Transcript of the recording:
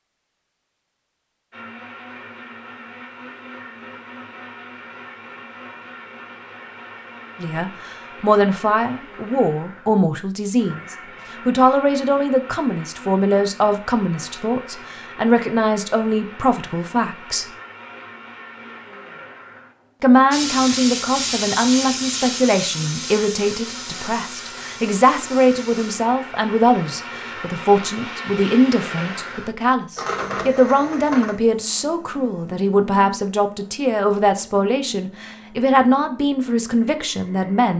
More than fire, war, or mortal disease, who tolerated only the commonest formulas of commonest thoughts, and recognized only profitable facts. A man counting the cost of an unlucky speculation, irritated, depressed, exasperated with himself and with others, with the fortunate, with the indifferent, with the callous. Yet the wronged Deming appeared so cruel that he would perhaps have dropped a tear over that spoliation if it had not been for his conviction that men